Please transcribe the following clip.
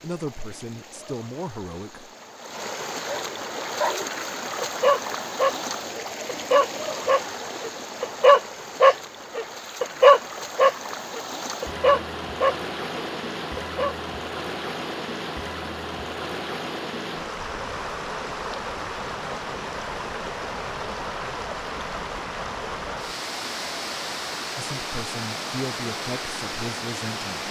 Another person, still more heroic, feels the effects of his resentment